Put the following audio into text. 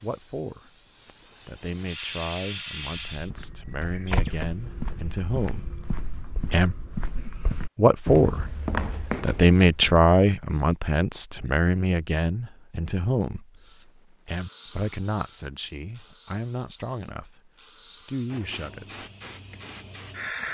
What for? That they may try a month hence to marry me again, and to whom? What for? That they may try a month hence to marry me again, and to whom? But I cannot, said she. I am not strong enough. Do you shut it.